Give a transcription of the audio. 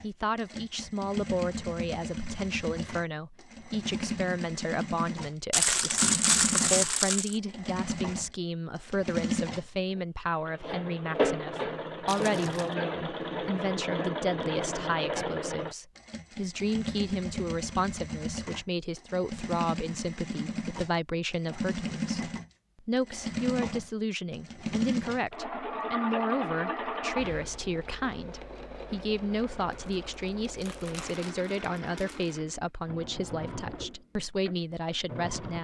He thought of each small laboratory as a potential inferno, each experimenter a bondman to ecstasy, the whole frenzied, gasping scheme a furtherance of the fame and power of Henry Maxineff, already well-known, inventor of the deadliest high explosives. His dream keyed him to a responsiveness which made his throat throb in sympathy with the vibration of Hercules. Noakes, you are disillusioning, and incorrect, and moreover, traitorous to your kind. He gave no thought to the extraneous influence it exerted on other phases upon which his life touched. Persuade me that I should rest now.